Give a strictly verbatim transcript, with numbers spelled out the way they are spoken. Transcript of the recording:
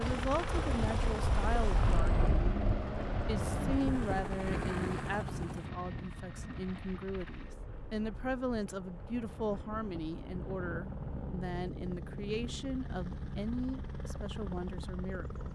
The result of the natural style of gardening is seen rather in the absence of all defects and incongruities, in the prevalence of a beautiful harmony and order, than in the creation of any special wonders or miracles.